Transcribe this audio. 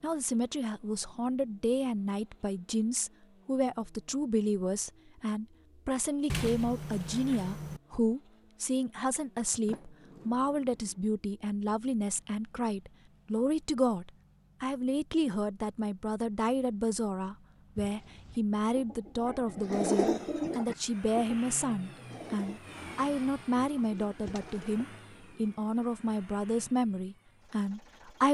Now the cemetery was haunted day and night by jinns who were of the true believers, and presently came out a jinniyah who, seeing Hassan asleep, marveled at his beauty and loveliness and cried, "Glory to God! I have lately heard that my brother died at Basora, where he married the daughter of the Wazir, and that she bare him a son, and I will not marry my daughter but to him in honor of my brother's memory, and